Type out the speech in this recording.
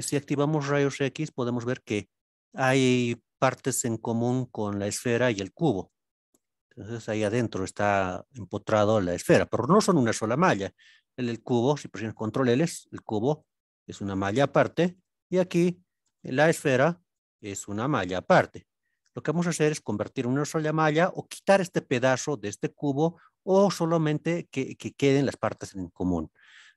Si activamos rayos X, podemos ver que hay partes en común con la esfera y el cubo. Entonces ahí adentro está empotrado la esfera, pero no son una sola malla. El cubo, si presionas control L, el cubo es una malla aparte, y aquí la esfera es una malla aparte. Lo que vamos a hacer es convertir en una sola malla o quitar este pedazo de este cubo o solamente que queden las partes en común.